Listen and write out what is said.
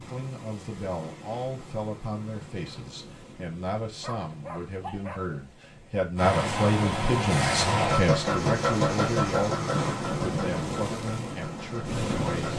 tinkling of the bell, all fell upon their faces, and not a sound would have been heard had not a flight of pigeons passed directly over the altar with that fluttering and chirping noise